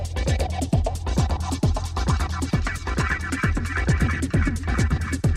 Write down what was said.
(no speech)